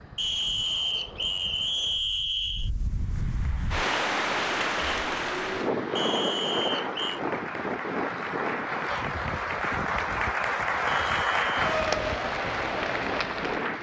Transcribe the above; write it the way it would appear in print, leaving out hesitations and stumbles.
(no speech)